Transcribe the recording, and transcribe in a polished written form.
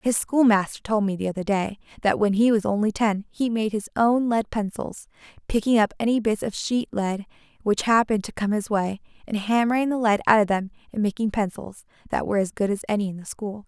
His schoolmaster told me the other day that when he was only 10, he made his own lead pencils, picking up any bits of sheet lead which happened to come his way, and hammering the lead out of them and making pencils that were as good as any in the school.